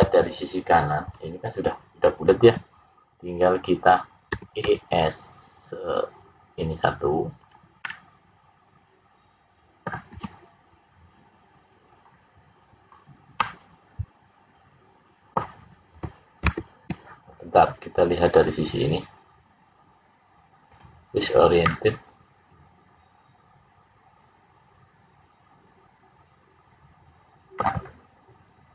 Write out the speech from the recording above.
dari sisi kanan ini kan sudah bulat ya, tinggal kita ES ini 1, bentar kita lihat dari sisi ini, disoriented,